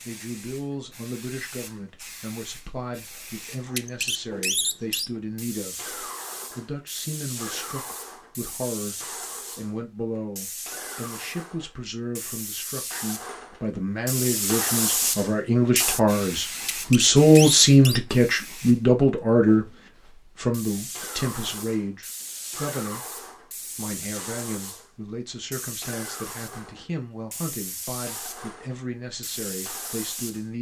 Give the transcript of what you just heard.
They drew bills on the British government and were supplied with every necessary they stood in need of. The Dutch seamen were struck with horror and went below, and the ship was preserved from destruction by the manly exertions of our English tars, whose souls seemed to catch redoubled ardor from the tempest's rage. Governor Mynheer Vanion relates a circumstance that happened to him while hunting. Supplied with every necessary they stood in need